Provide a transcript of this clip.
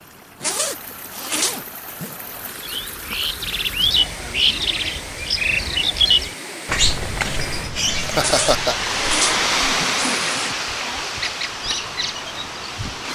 (no speech)